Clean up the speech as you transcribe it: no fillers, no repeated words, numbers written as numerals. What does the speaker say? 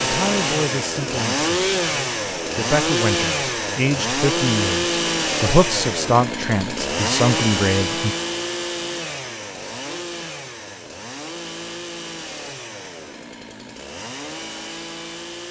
How avoid this simple mistake? Rebecca Winter, aged 50 years. The hoofs of stock tramps, the sunken grave.